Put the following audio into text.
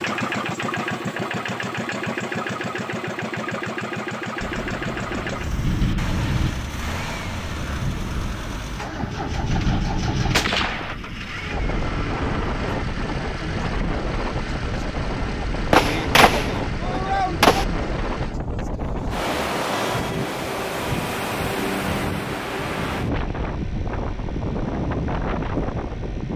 (no speech)